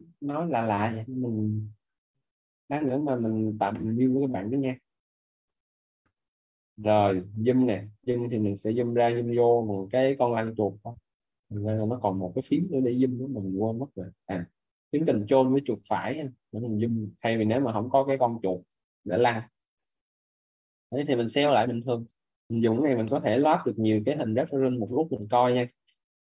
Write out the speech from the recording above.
nói lạ lạ vậy, mình lát nữa mà mình tạo view với các bạn đó nha. Rồi zoom nè, zoom thì mình sẽ zoom ra zoom vô một cái con lăn chuột thôi. Nó còn một cái phím nữa để zoom nữa mình quên mất rồi. Phím Control với chuột phải để mình zoom, thay vì nếu mà không có cái con chuột để lăn. Đấy thì mình xeo lại bình thường. Mình dùng cái này mình có thể load được nhiều cái hình reference một lúc mình coi nha.